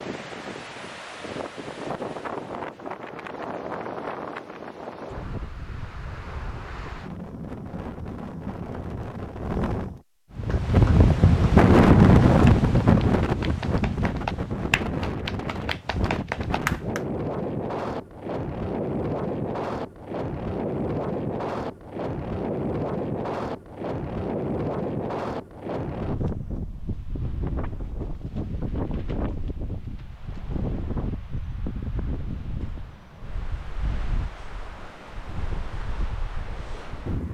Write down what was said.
(no speech)